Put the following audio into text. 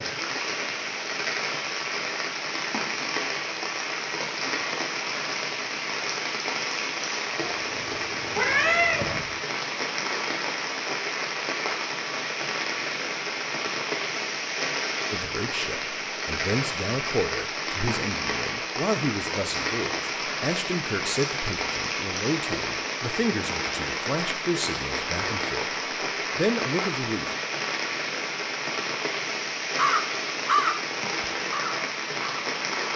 With a great shout, and glanced down a corridor to his engine room. While he was thus engaged, Ashton-Kirk said to Pinkerton in a low tone. The fingers of the two flashed their signals back and forth. Then a look of relief.